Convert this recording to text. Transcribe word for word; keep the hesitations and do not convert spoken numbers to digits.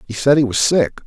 He said he was sick.